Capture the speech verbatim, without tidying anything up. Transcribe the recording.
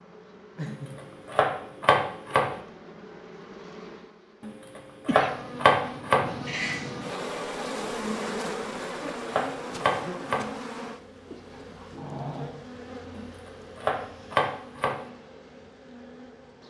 (no speech)